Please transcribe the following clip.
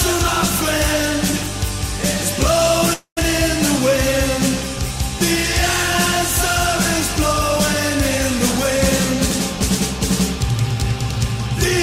(no speech)